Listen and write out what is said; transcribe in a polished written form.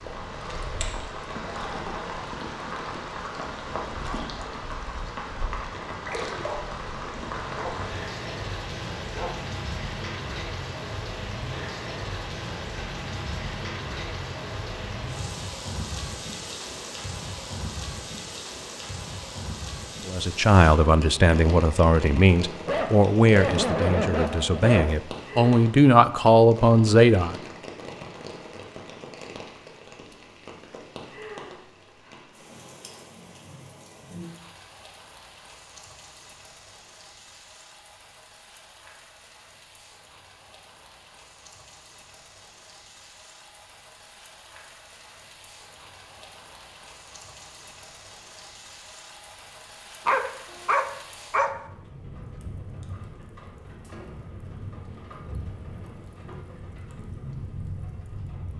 As a child of understanding what authority means, or where is the danger of disobeying it. Only do not call upon Zadok.